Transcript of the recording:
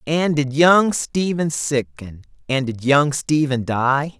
And did young Stephen sicken? And did young Stephen die?